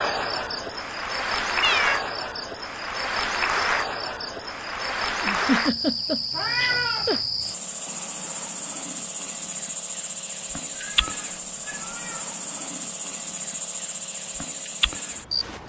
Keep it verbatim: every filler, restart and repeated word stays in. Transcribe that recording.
(no speech)